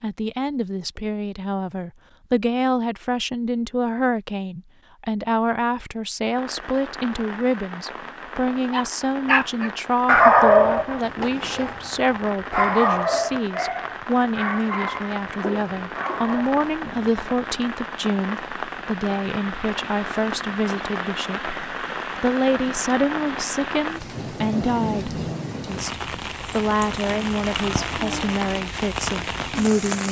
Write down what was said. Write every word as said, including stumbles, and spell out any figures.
At the end of this period, however, the gale had freshened into a hurricane, and our after sail split into ribbons, bringing us so much in the trough of the water that we shipped several prodigious seas, one immediately after the other. On the morning of the fourteenth of June, the day in which I first visited the ship, the lady suddenly sickened and died, the latter in one of his customary fits of moody